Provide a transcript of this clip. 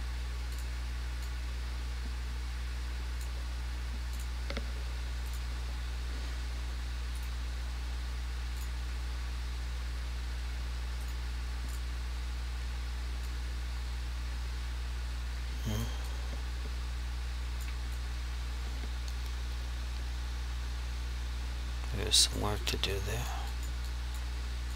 There's some work to do there.